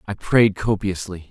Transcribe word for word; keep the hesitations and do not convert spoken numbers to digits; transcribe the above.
I prayed copiously.